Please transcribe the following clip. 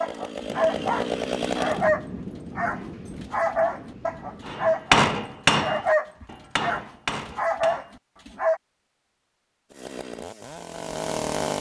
(no speech)